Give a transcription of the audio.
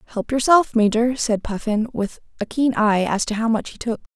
"Help yourself, Major," said Puffin, with a keen eye as to how much he took.